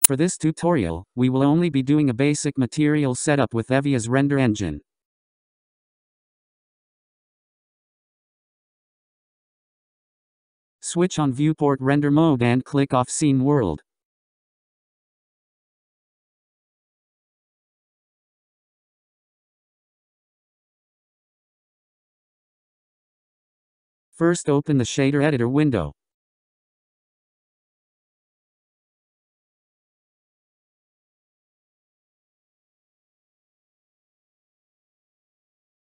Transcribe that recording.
For this tutorial, we will only be doing a basic material setup with Eevee's render engine. Switch on viewport render mode and click off scene world. First open the shader editor window.